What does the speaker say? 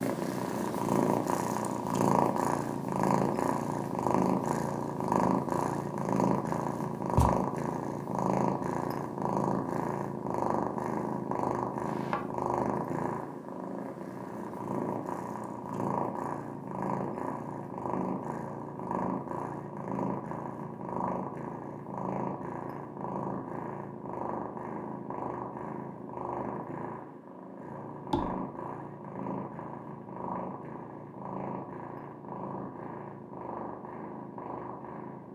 (no speech)